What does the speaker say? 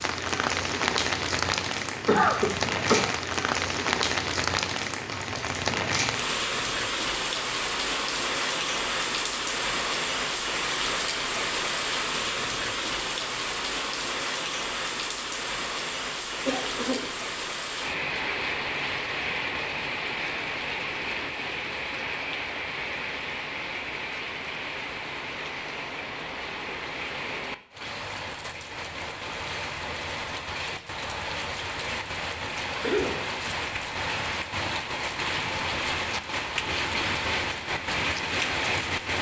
(no speech)